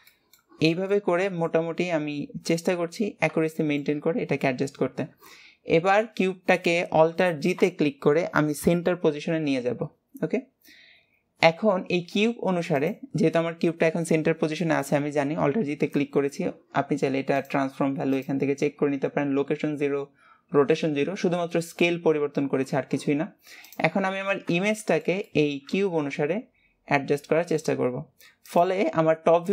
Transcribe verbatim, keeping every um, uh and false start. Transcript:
এইভাবে করে মোটামুটি আমি চেষ্টা করছি অ্যাকুরেসি মেনটেন করে এটাকে অ্যাডজাস্ট করতে। এবার কিউবটাকে অল্টার জিতে ক্লিক করে আমি সেন্টার পজিশনে নিয়ে যাব। ওকে, এখন এই কিউব অনুসারে যেহেতু আমার কিউবটা এখন সেন্টার পজিশনে আছে, আমি জানি অল্টার জিতে ক্লিক করেছি। আপনি চাইলে এটা ট্রান্সফর্ম ভ্যালু এখান থেকে চেক করে নিতে পারেন। লোকেশন জিরো, রোটেশন জিরো, শুধুমাত্র স্কেল পরিবর্তন করেছে, আর কিছুই না। এখন আমি আমার ইমেজটাকে এই কিউব অনুসারে অ্যাডজাস্ট করার চেষ্টা করব, ফলে আমার টপ